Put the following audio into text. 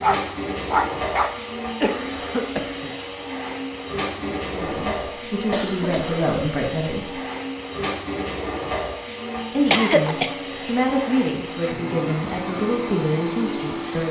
Which is to be read below in bright letters. In the evening, dramatic readings were to be given at the Little Theatre in King Street.